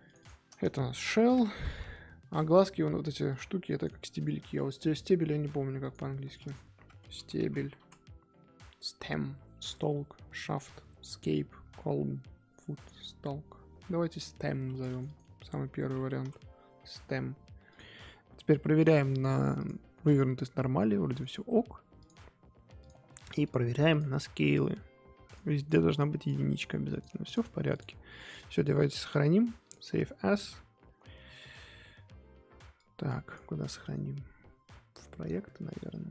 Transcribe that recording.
Это у нас shell. А глазки, вот эти штуки, это как стебельки. А вот стебель я не помню, как по-английски. Стебель. Stem. Stalk. Shaft. Scape. Column. Foot. Stalk. Давайте stem назовем. Самый первый вариант. Stem. Теперь проверяем на вывернутость нормали. Вроде все ок. И проверяем на скейлы. Везде должна быть единичка обязательно. Все в порядке. Все, давайте сохраним. Save as. Так, куда сохраним? В проект, наверное.